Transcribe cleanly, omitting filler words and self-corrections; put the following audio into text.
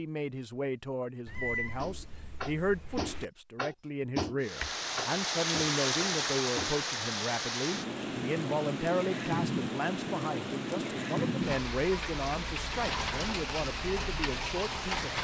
he made his way toward his boarding house, he heard footsteps directly in his rear, and suddenly noting that they were approaching him rapidly, he involuntarily cast a glance behind him just as one of the men raised an arm to strike at him with what appeared to be a short piece of